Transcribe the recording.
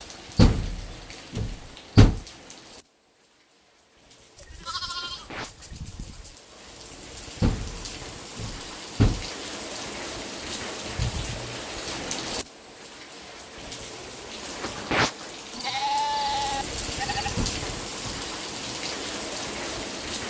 (no speech)